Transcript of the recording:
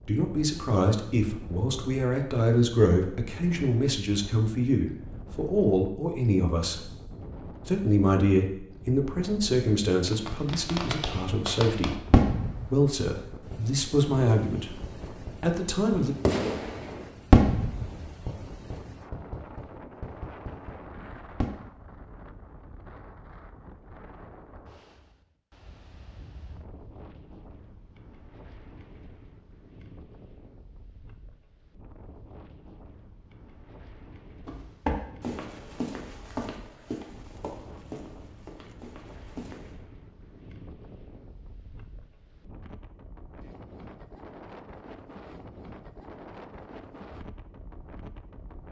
Do not be surprised if, whilst we are at Divers Grove, occasional messages come for you, for all or any of us. Certainly, my dear, in the present circumstances, publicity is a part of safety. Well, sir, this was my argument. At the time of the...